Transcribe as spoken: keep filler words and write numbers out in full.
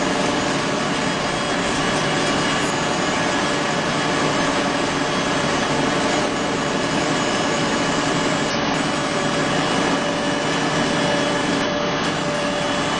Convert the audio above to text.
(no speech)